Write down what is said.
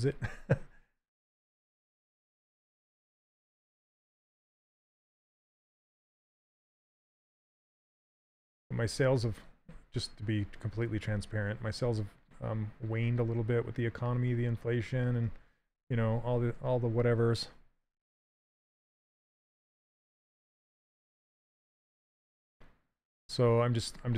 it. My sales have, just to be completely transparent, my sales have waned a little bit with the economy, the inflation, and you know, all the whatevers. So I'm just